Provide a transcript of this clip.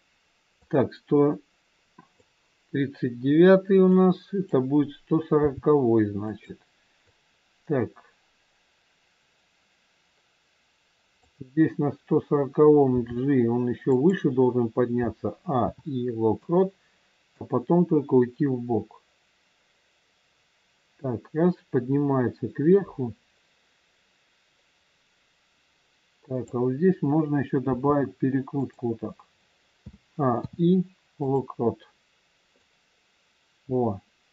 Так, 139 у нас, это будет 140, значит. Так. Здесь на 140-м G он еще выше должен подняться, А и локрот, а потом только уйти в бок. Так, раз, поднимается кверху. Так, а вот здесь можно еще добавить перекрутку вот так. А и локрот. О,